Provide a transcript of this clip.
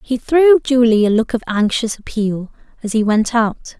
He threw Julie a look of anxious appeal as he went out.